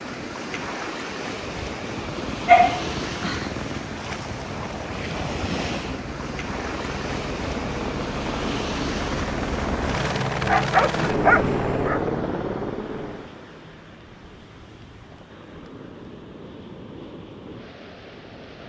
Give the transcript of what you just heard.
(no speech)